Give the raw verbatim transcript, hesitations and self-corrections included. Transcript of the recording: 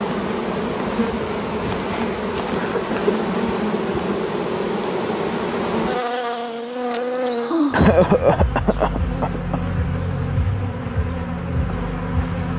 (no speech)